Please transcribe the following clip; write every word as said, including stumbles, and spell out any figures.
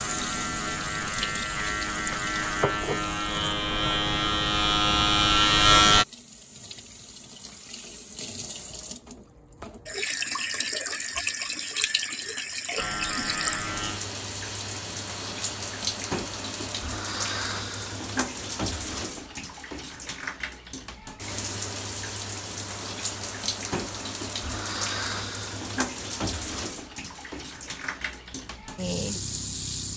Okay.